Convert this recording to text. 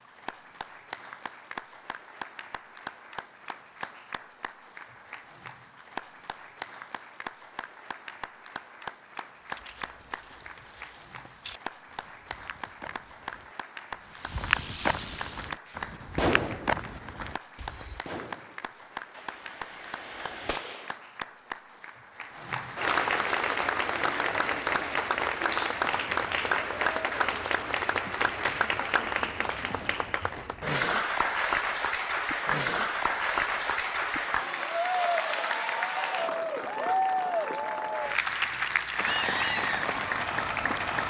(no speech)